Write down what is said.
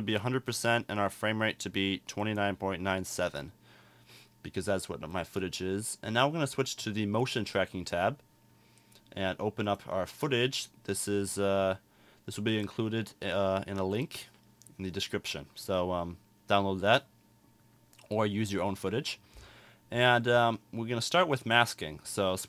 be 100% and our frame rate to be 29.97 because that's what my footage is. And now we're going to switch to the motion tracking tab and open up our footage. This will be included in a link in the description, so download that or use your own footage. And we're going to start with masking. So